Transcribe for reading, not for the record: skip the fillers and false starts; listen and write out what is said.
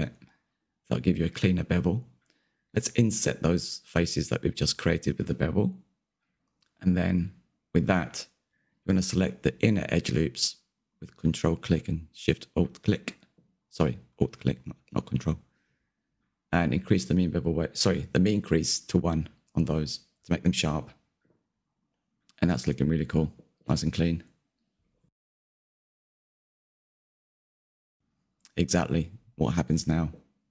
That'll give you a cleaner bevel. Let's inset those faces that we've just created with the bevel. And then with that, you're going to select the inner edge loops with Control click and Shift Alt click. Sorry, Alt click, not Control. And increase the mean bevel weight, the mean increase to 1 on those to make them sharp. And that's looking really cool, nice and clean. Exactly what happens now.